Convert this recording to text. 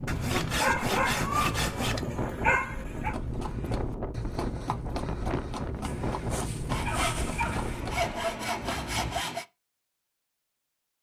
(no speech)